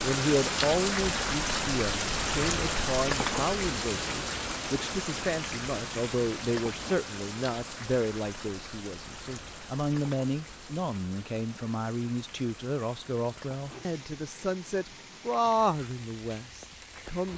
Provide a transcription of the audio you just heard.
When he had almost reached the end, came upon the following verses, which took his fancy much, although they were certainly not very like those he was in search of. Among the many, none came from Irene's tutor, Oscar Otwell. Head to the sunset far in the west, come